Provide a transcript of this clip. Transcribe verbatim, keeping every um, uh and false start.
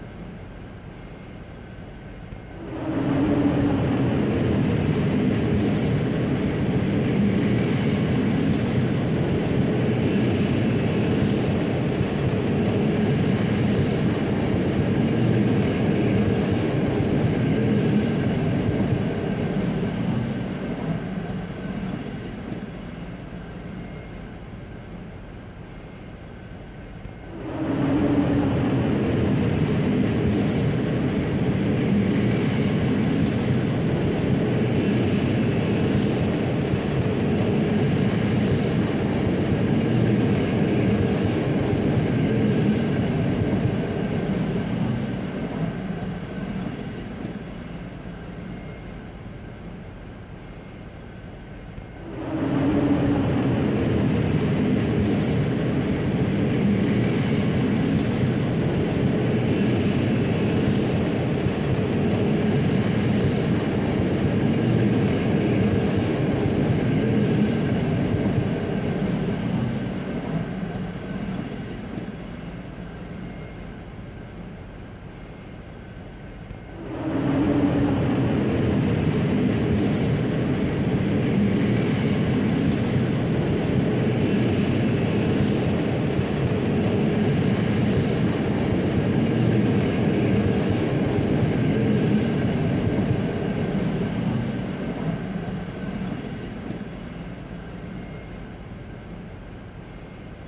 (no speech)